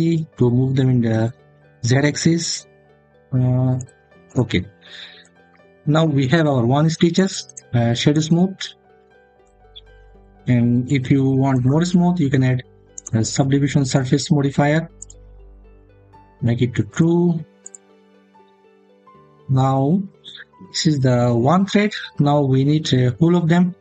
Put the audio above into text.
to move them in the z-axis. Okay. Now we have our one stitches, shadow smooth, and if you want more smooth, you can add a subdivision surface modifier, make it to true. Now this is the one thread. Now we need a whole of them.